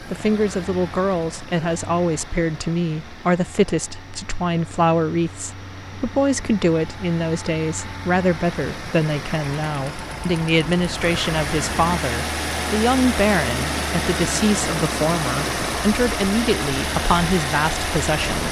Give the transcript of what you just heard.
The fingers of little girls, it has always appeared to me, are the fittest to twine flower wreaths. But boys could do it, in those days, rather better than they can now. Ending the administration of his father, the young baron, at the decease of the former, entered immediately upon his vast possessions.